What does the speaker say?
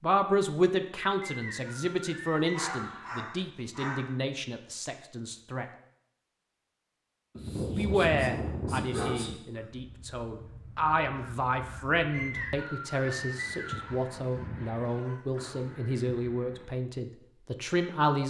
Barbara's withered countenance exhibited for an instant the deepest indignation at the sexton's threat. "Beware," added he in a deep tone. "I am thy friend." Stately terraces such as Watteau and our own Wilson in his earlier works painted, the trim alleys